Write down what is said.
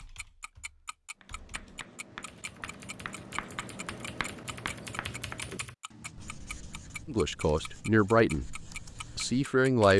English coast, near Brighton. Seafaring life